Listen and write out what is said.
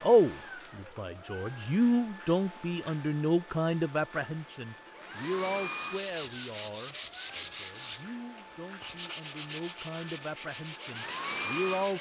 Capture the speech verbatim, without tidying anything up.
"Oh," replied George, "you don't be under no kind of apprehension. We'll all swear, we are," said George. "You don't be under no kind of apprehension. We'll all